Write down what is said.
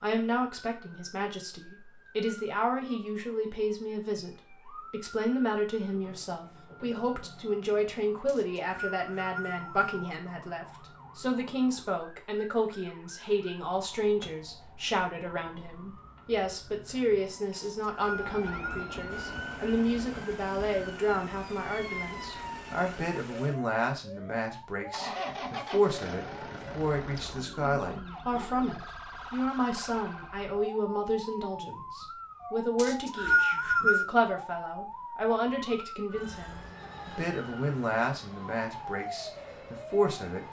I am now expecting his Majesty. It is the hour he usually pays me a visit. Explain the matter to him yourself." We hoped to enjoy tranquillity after that madman Buckingham had left. So the king spoke, and the Colchians, hating all strangers, shouted around him. Yes, but seriousness is not unbecoming you preachers, and the music of the ballet would drown half my arguments. Our bit of a windlass and the mast breaks the force of it before it reaches the skylight. Far from it. You are my son. I owe you a mother's indulgence. With a word to Guiche, who is a clever fellow, I will undertake to convince him. A bit of a windlass and the mast breaks the force of it